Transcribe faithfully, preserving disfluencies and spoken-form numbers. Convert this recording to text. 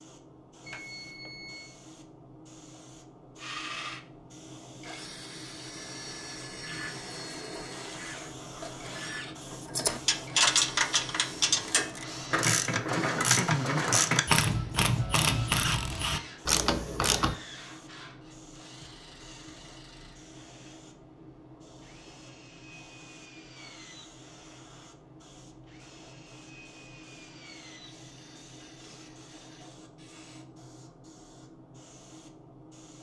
(no speech)